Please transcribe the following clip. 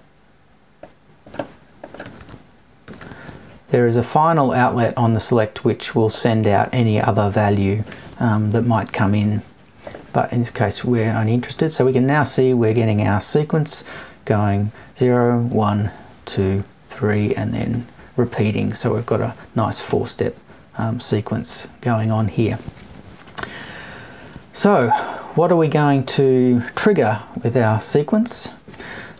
There is a final outlet on the Select which will send out any other value that might come in, but in this case we're only interested. So we can now see we're getting our sequence going 0, 1, 2, 3 and then repeating. So we've got a nice 4-step sequence going on here. So what are we going to trigger with our sequence?